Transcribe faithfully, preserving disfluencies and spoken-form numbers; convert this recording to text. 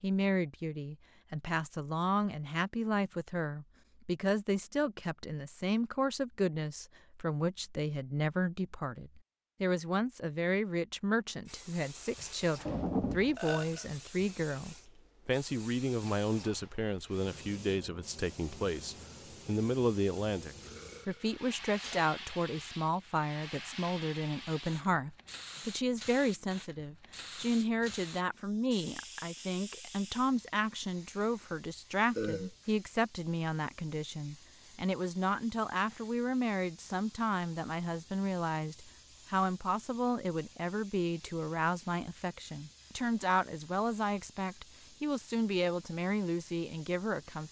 He married Beauty and passed a long and happy life with her, because they still kept in the same course of goodness from which they had never departed. There was once a very rich merchant who had six children, three boys and three girls. Fancy reading of my own disappearance within a few days of its taking place, in the middle of the Atlantic. Her feet were stretched out toward a small fire that smoldered in an open hearth. But she is very sensitive. She inherited that from me, I think, and Tom's action drove her distracted. He accepted me on that condition, and it was not until after we were married some time that my husband realized how impossible it would ever be to arouse my affection. It turns out, as well as I expect, he will soon be able to marry Lucy and give her a comfortable